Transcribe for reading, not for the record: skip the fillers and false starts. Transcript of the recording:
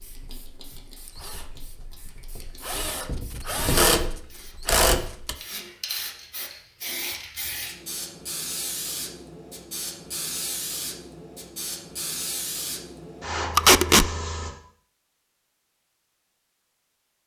(no speech)